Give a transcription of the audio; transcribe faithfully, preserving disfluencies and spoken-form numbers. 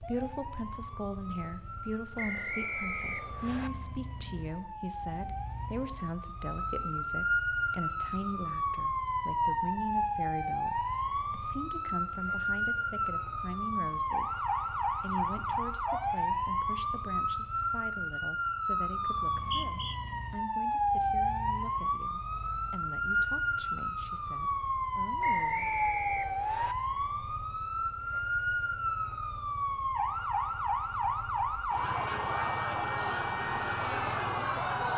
Beautiful Princess Goldenhair, beautiful and sweet princess, may I speak to you? He said. They were sounds of delicate music and of tiny laughter, like the ringing of fairy bells. It seemed to come from behind a thicket of climbing roses, and he went towards the place and pushed the branches aside a little so that he could look through. I'm going to sit here and look at you, and let you talk to me, she said. Oh.